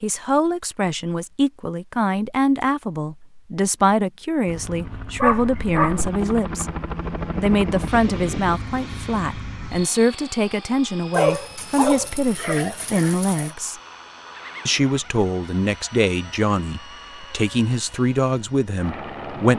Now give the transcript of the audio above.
His whole expression was equally kind and affable, despite a curiously shriveled appearance of his lips. They made the front of his mouth quite flat and served to take attention away from his pitifully thin legs. She was told the next day Johnny, taking his 3 dogs with him, went